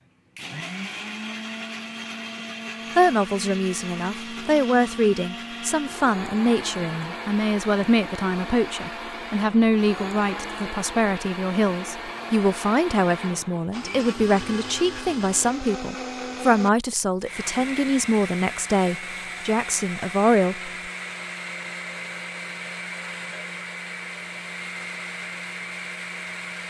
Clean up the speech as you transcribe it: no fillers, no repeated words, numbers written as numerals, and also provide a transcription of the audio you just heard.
Her novels are amusing enough, they are worth reading, some fun and nature in them. I may as well admit that I am a poacher, and have no legal right to the prosperity of your hills. You will find, however, Miss Morland, it would be reckoned a cheap thing by some people, for I might have sold it for 10 guineas more the next day. Jackson of Oriel.